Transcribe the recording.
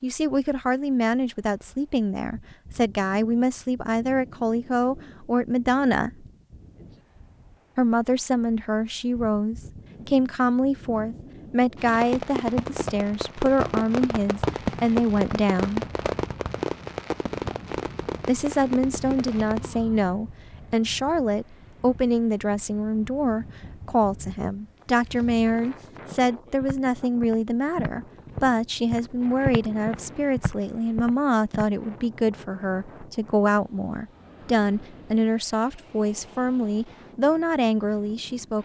You see, we could hardly manage without sleeping there, said Guy. We must sleep either at Colico or at Madonna. Her mother summoned her. She rose, came calmly forth, met Guy at the head of the stairs, put her arm in his, and they went down. Mrs. Edmonstone did not say no, and Charlotte, opening the dressing-room door, called to him. Dr. Mayerne said there was nothing really the matter, but she has been worried and out of spirits lately, and Mamma thought it would be good for her to go out more. Done, and in her soft voice, firmly, though not angrily, she spoke